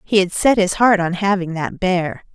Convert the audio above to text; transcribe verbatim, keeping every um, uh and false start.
He had set his heart on having that bear.